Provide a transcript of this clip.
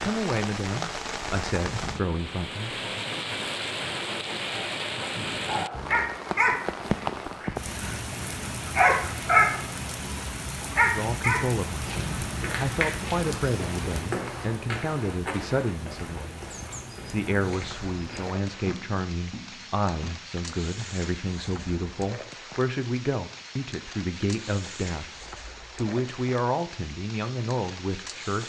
Come away, madame, I said, growing frightened. All control of myself. I felt quite afraid of the day, and confounded at the suddenness of it. The air was sweet, the landscape charming, I so good, everything so beautiful. Where should we go? Reach it through the gate of death, to which we are all tending, young and old, with church